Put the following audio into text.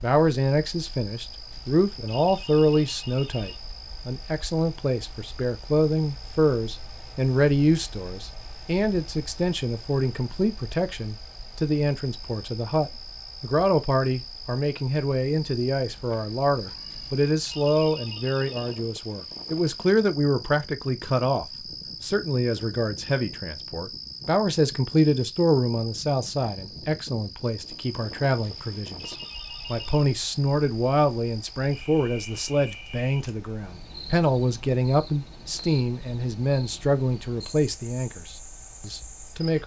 Bowers Annex is finished, roof and all thoroughly snow tight. An excellent place for spare clothing, furs, and ready-use stores, and its extension affording complete protection to the entrance porch of the hut. The Grotto party are making headway into the ice for our larder, but it is slow and very arduous work. It was clear that we were practically cut off, certainly as regards heavy transport. Bowers has completed a storeroom on the south side, an excellent place to keep our traveling provisions. My pony snorted wildly and sprang forward as the sledge banged to the ground. Pennell was getting up steam and his men struggling to replace the anchors to make